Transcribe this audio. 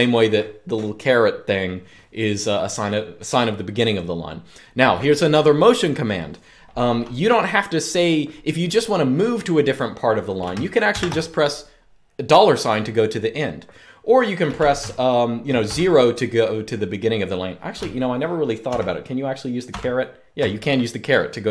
Same way that the little caret thing is a sign of the beginning of the line. Now, here's another motion command. You don't have to say, if you just want to move to a different part of the line, you can actually just press $sign to go to the end. Or you can press, 0 to go to the beginning of the line. Actually, I never really thought about it. Can you actually use the caret? Yeah, you can use the caret to go